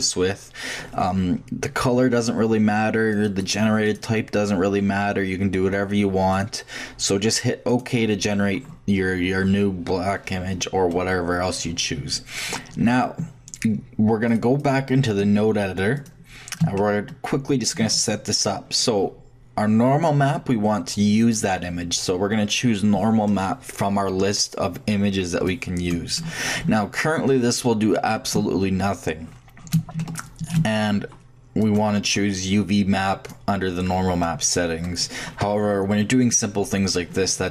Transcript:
with. The color doesn't really matter, the generated type doesn't really matter, you can do whatever you want. So just hit OK to generate your new black image or whatever else you choose. Now we're going to go back into the node editor and we're quickly just going to set this up. So our normal map, we want to use that image, so we're going to choose normal map from our list of images that we can use. Now currently this will do absolutely nothing, and we want to choose UV map under the normal map settings. However, when you're doing simple things like this, that